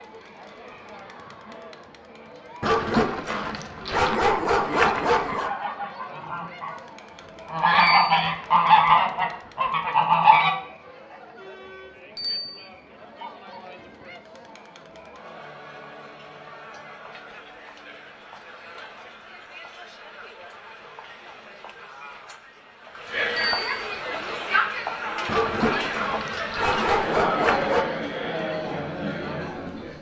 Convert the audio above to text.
(no speech)